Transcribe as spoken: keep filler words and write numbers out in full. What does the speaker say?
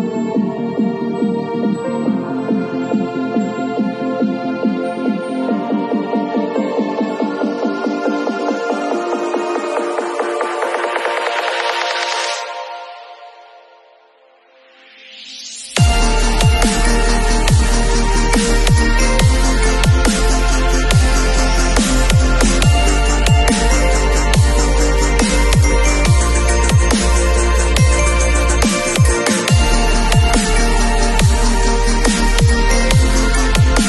(no speech)